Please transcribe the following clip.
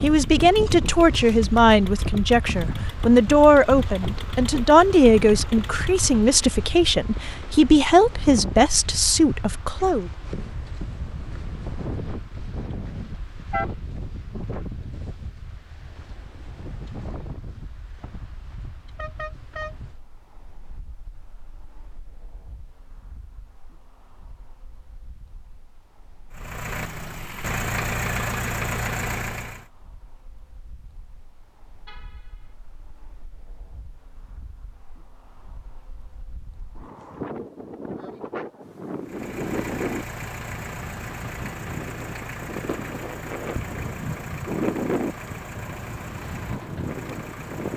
He was beginning to torture his mind with conjecture when the door opened, and to Don Diego's increasing mystification, he beheld his best suit of clothes.